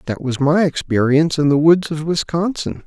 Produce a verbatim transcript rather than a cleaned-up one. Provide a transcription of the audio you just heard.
That was my experience in the woods of Wisconsin.